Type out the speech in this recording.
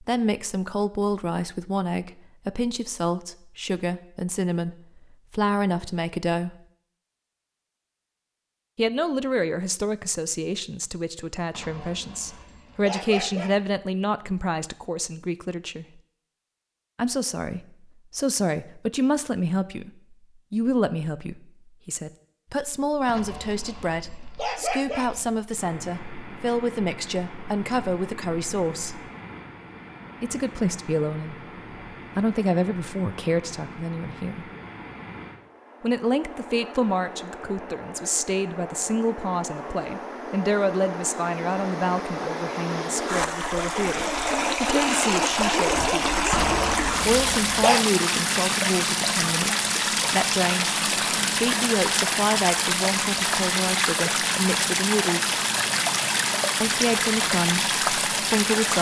Then mix some cold boiled rice with 1 egg, a pinch of salt, sugar and cinnamon. Flour enough to make a dough. He had no literary or historic associations to which to attach her impressions. Her education had evidently not comprised a course in Greek literature. "I'm so sorry, but you must let me help you. You will let me help you," he said. Put small rounds of toasted bread, scoop out some of the centre, fill with the mixture, and cover with the curry sauce. It's a good place to be alone in. I don't think I've ever before cared to talk with anyone here. When at length the fateful march of the Cothurns was stayed by the single pause in the play, and Derod led Miss Viner out on the balcony overhanging the square before the theatre, he turned to see if she showed experience. Boil some fine noodles in salted water for 10 minutes. Let drain. Beat the yolks of 5 eggs with 1 cup of pulverized sugar and mix with the noodles. Place the eggs on the sponge, sprinkle with salt.